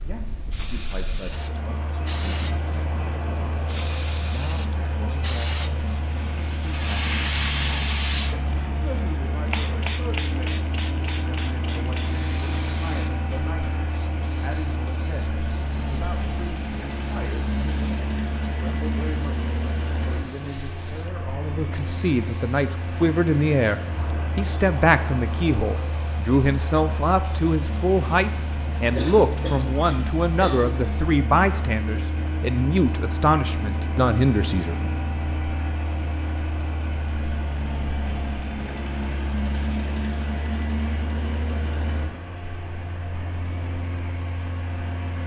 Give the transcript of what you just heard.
Yes, it's a good place to talk to discuss about now the growing up and keep happy especially the life of our children that we are going to be in retirement, but like Abby said, without being retired, I mean, we're very much young. So even in this terror, Oliver could see that the knife quivered in the air. He stepped back from the keyhole, drew himself up to his full height, and looked from one to another of the three bystanders in mute astonishment. Not hinder Caesar from.